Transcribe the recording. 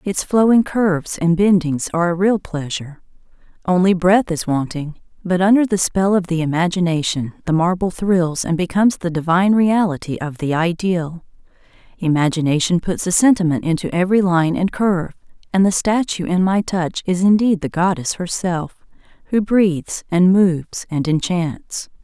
Its flowing curves and bendings are a real pleasure. Only breath is wanting, but under the spell of the imagination, the marble thrills and becomes the divine reality of the ideal. Imagination puts a sentiment into every line and curve, and the statue in my touch is indeed the goddess herself, who breathes and moves and enchants.